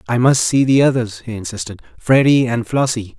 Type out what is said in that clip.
"I must see the others," he insisted. "Freddie and Flossie."